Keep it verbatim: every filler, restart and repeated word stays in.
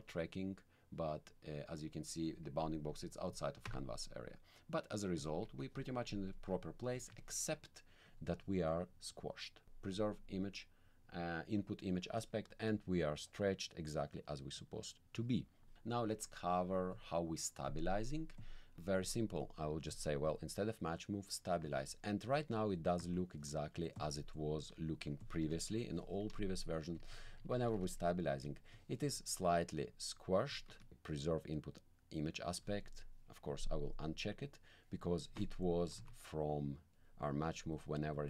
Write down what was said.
tracking, but uh, as you can see, the bounding box is outside of canvas area. But as a result, we're pretty much in the proper place, except that we are squashed. Preserve image, uh, input image aspect, and we are stretched exactly as we're supposed to be. Now let's cover how we're stabilizing. Very simple. I will just say, well, instead of match, move, stabilize. And right now it does look exactly as it was looking previously in all previous versions. Whenever we're stabilizing, it is slightly squashed. Preserve input image aspect. Of course, I will uncheck it because it was from our match move. Whenever